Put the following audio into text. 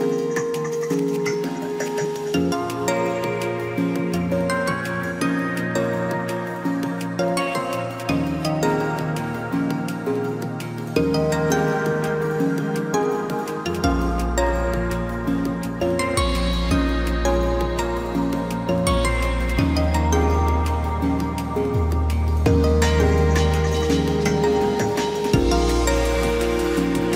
(no speech)